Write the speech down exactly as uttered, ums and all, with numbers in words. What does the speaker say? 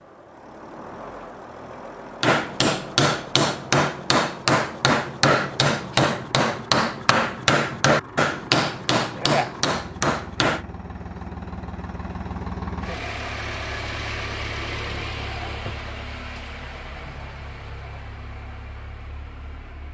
(no speech)